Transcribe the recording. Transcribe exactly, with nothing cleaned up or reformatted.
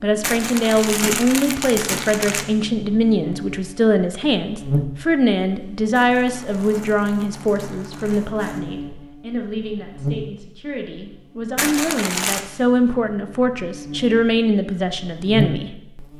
But as Frankendale was the only place of Frederick's ancient dominions which was still in his hands, Ferdinand, desirous of withdrawing his forces from the Palatinate and of leaving that state in security, was unwilling that so important a fortress should remain in the possession of the enemy.